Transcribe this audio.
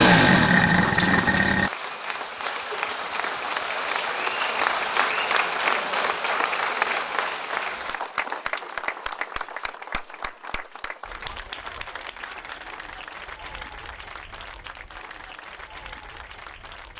(no speech)